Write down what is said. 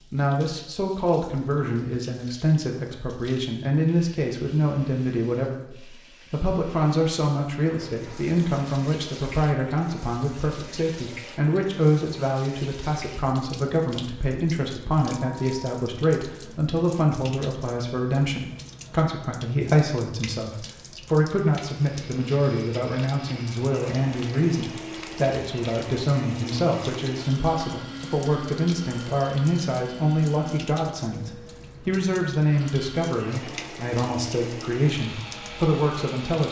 Now this so-called conversion is an extensive expropriation, and in this case with no indemnity whatever. The public funds are so much real estate, the income from which the proprietor counts upon with perfect safety, and which owes its value to the tacit promise of the government to pay interest upon it at the established rate until the fundholder applies for redemption. Consequently, he isolates himself, for he could not submit to the majority without renouncing his will and his reason, that is, without disowning himself, which is impossible, for works of instinct are, in his eyes, only lucky godsends. He reserves the name discovery, I had almost said creation, for the works of intelligence.